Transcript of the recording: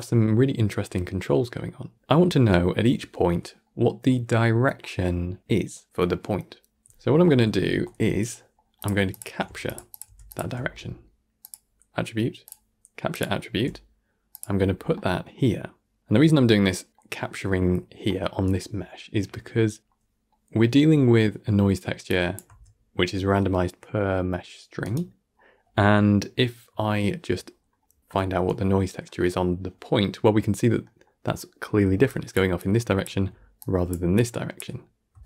some really interesting controls going on. I want to know at each point what the direction is for the point. So what I'm going to do is I'm going to capture that direction. Attribute, capture attribute. I'm going to put that here. And the reason I'm doing this capturing here on this mesh is because we're dealing with a noise texture which is randomized per mesh string. And if I just find out what the noise texture is on the point, well, we can see that that's clearly different. It's going off in this direction rather than this direction.